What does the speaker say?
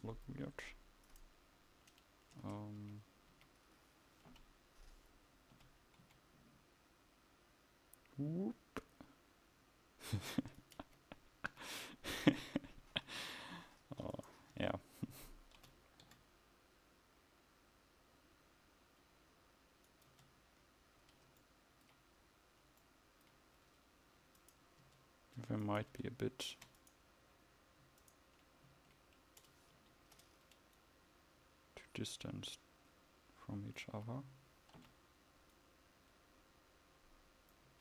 blockiert. Oh, ja. There might be a bit. Too distant from each other.